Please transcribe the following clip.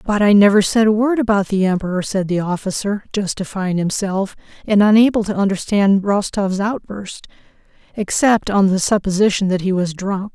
"But I never said a word about the Emperor," said the officer, justifying himself, and unable to understand Rostov's outburst, except on the supposition that he was drunk.